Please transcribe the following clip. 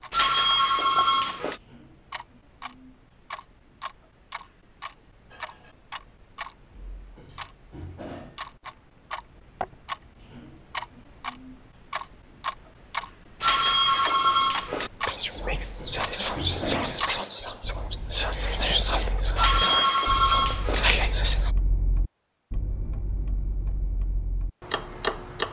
(no speech)